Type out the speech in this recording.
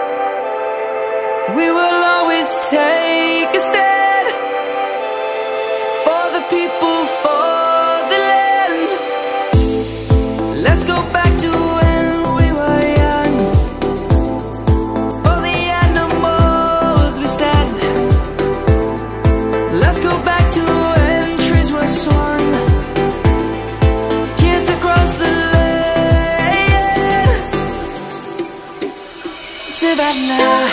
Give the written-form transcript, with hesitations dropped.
We will always take a stand for the people, for the land. Let's go back to when we were young. For the animals we stand. Let's go back to when trees were swung. Kids across the land. Savannah.